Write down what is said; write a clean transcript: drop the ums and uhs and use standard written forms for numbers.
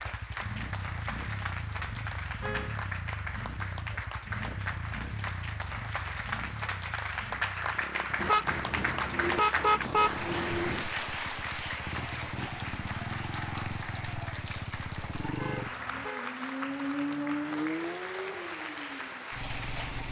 (no speech)